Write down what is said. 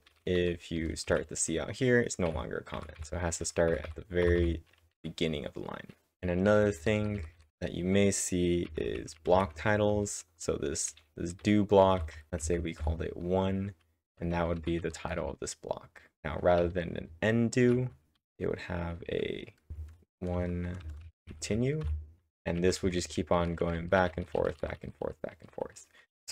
if you start the C out here, it's no longer a comment. So it has to start at the very beginning of the line. And another thing that you may see is block titles. So this do block, let's say we called it 1, and that would be the title of this block. Now, rather than an end do, it would have a 1 continue, and this would just keep on going back and forth, back and forth, back and forth.